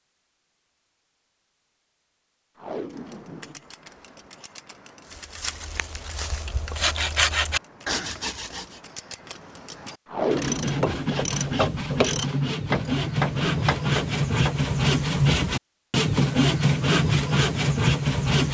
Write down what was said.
(no speech)